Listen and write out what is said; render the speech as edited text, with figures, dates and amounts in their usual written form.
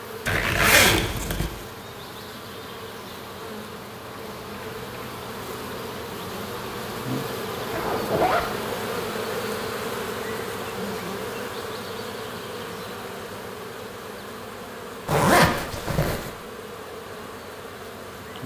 (no speech)